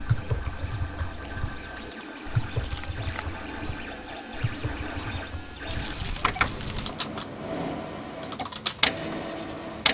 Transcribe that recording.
(no speech)